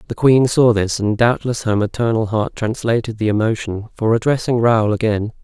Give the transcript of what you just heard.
The queen saw this, and doubtless her maternal heart translated the emotion, for addressing Raoul again,